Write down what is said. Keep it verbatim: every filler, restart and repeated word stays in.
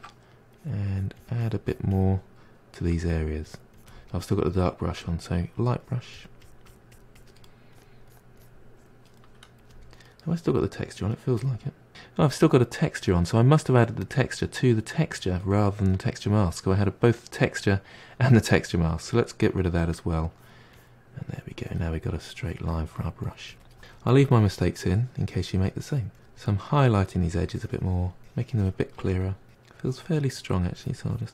and add a bit more to these areas. I've still got the dark brush on, so light brush. Have I still got the texture on? It feels like it. Oh, I've still got a texture on, so I must have added the texture to the texture rather than the texture mask. So I had both the texture and the texture mask. So let's get rid of that as well. And there we go. Now we've got a straight line for our brush. I'll leave my mistakes in, in case you make the same. So I'm highlighting these edges a bit more, making them a bit clearer. Feels fairly strong actually, so I'll just